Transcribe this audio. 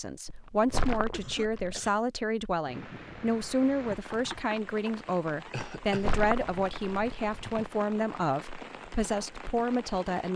once more to cheer their solitary dwelling. No sooner were the first kind greetings over than the dread of what he might have to inform them of possessed poor Matilda and